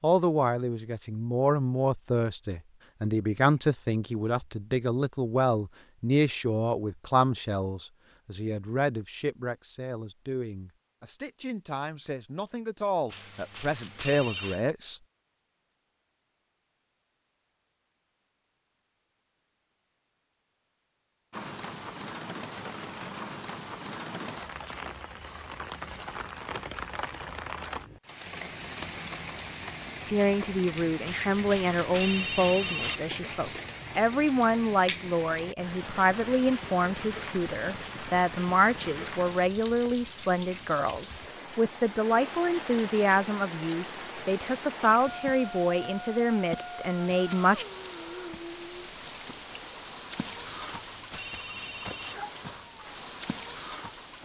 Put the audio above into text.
All the while he was getting more and more thirsty, and he began to think he would have to dig a little well near shore with clam shells, as he had read of shipwrecked sailors doing. "A stitch in time saves nothing at all at present tailors' rates." Fearing to be rude and trembling at her own boldness as she spoke. Everyone liked Laurie, and he privately informed his tutor that the Marches were regularly splendid girls. With the delightful enthusiasm of youth, they took the solitary boy into their midst and made much.